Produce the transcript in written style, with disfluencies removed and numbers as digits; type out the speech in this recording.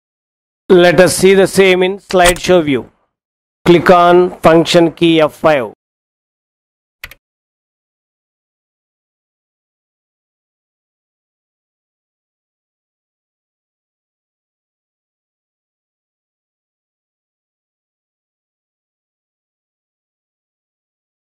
Let us see the same in slideshow view. Click on function key F5.